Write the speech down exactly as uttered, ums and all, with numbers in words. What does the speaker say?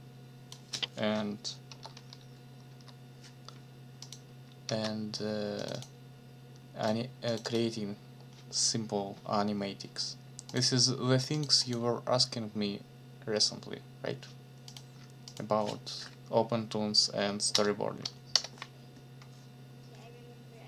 and and uh, ani uh, creating simple animatics. This is the things you were asking me recently, right? About OpenToonz and storyboarding.